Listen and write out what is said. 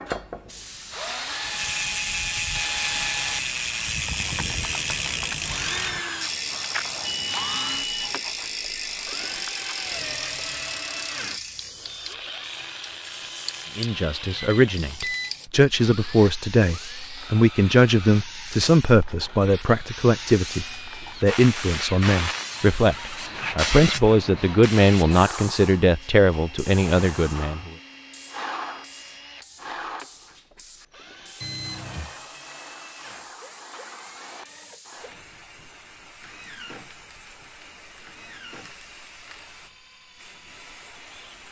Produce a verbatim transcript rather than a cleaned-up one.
Injustice originate. Churches are before us today, and we can judge of them to some purpose by their practical activity, their influence on men. Reflect. Our principle is that the good man will not consider death terrible to any other good man.